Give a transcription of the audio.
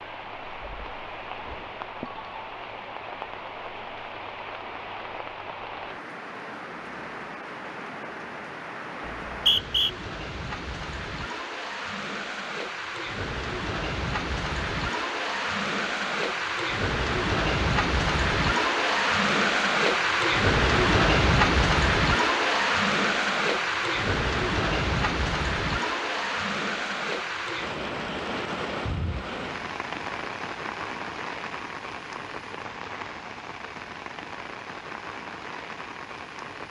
(no speech)